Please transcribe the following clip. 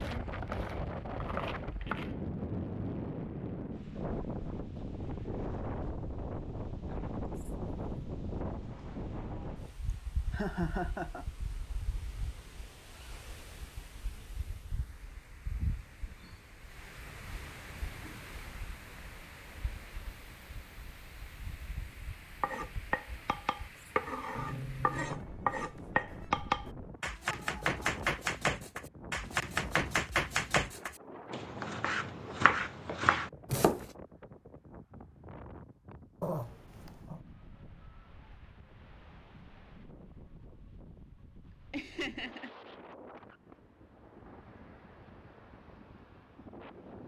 (no speech)